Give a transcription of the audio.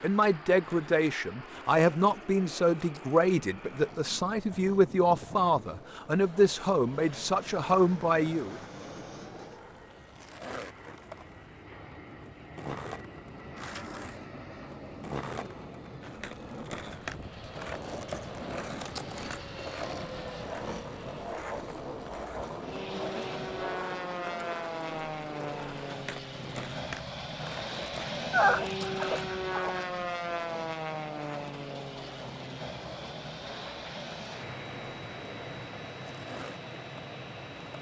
In my degradation I have not been so degraded but that the sight of you with your father, and of this home made such a home by you.